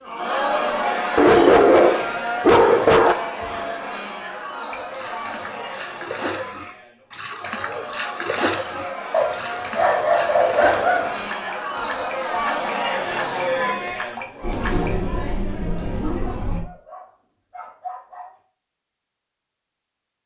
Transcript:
(no speech)